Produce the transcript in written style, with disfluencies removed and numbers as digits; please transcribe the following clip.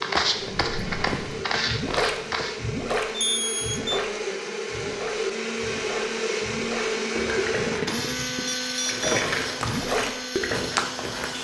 (no speech)